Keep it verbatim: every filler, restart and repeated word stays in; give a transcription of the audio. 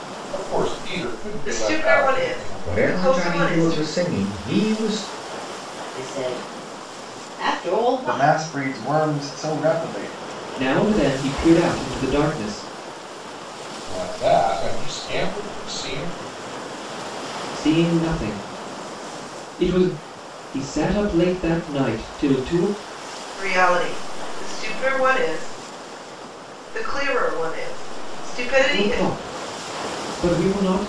Of course, either couldn't be left out. Whatever Johnny Jules was singing, he was... They said, after all... The mass breeds worms so rapidly. Now and then he peered out into the darkness. Like that, and he scampered from seeing... Seeing nothing. It was... He sat up late that night till two... Reality. The stupider one is, the clearer one is. Stupidity is... But we will not